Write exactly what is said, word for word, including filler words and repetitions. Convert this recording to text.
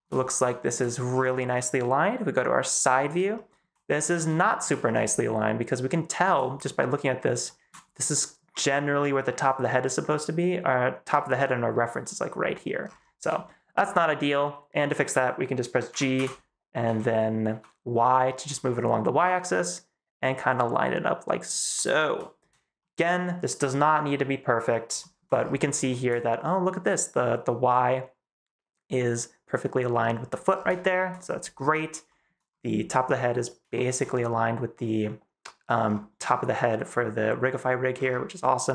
It looks like this is really nicely aligned. If we go to our side view, this is not super nicely aligned because we can tell just by looking at this, this is generally where the top of the head is supposed to be. Our top of the head and our reference is like right here. So that's not ideal. And to fix that, we can just press G and then Y to just move it along the Y-axis and kind of line it up like so. Again, this does not need to be perfect, but we can see here that, oh, look at this. The, the Y is perfectly aligned with the foot right there. So that's great. The top of the head is basically aligned with the um, top of the head for the Rigify rig here, which is awesome.